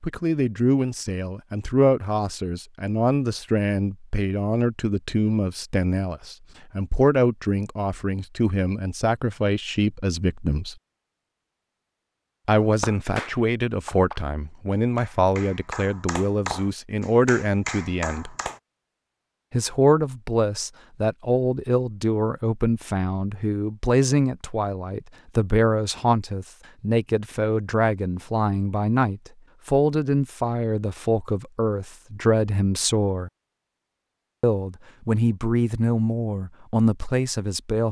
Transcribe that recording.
Quickly they drew in sail, and threw out hawsers, and on the strand paid honor to the tomb of Sthenelus, and poured out drink offerings to him, and sacrificed sheep as victims. I was infatuated aforetime, when in my folly I declared the will of Zeus in order and to the end. His hoard of bliss that old ill-doer open found, who, blazing at twilight, the barrows haunteth, naked foe dragon flying by night. Folded in fire the folk of earth dread him sore. Killed when he breathed no more on the place of his baleful